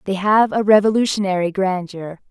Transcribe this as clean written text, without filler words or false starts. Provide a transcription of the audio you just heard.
They have a revolutionary grandeur.